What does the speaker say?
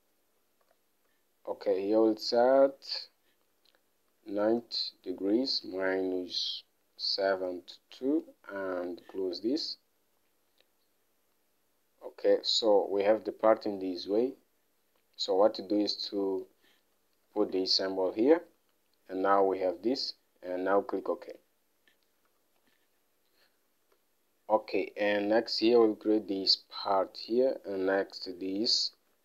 Okay, here we'll set 90 degrees minus 72 and close this. Okay, so we have the part in this way. So what to do is to put the symbol here, and now we have this, and now click OK. Okay, and next here we'll create this part here, and next this